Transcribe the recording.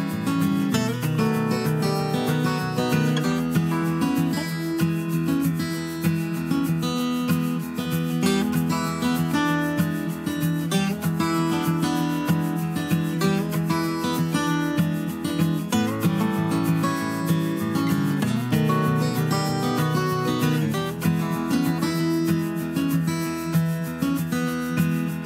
(no speech)